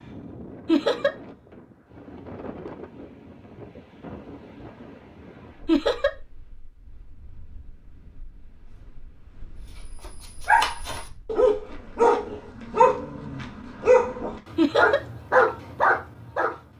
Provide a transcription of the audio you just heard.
(no speech)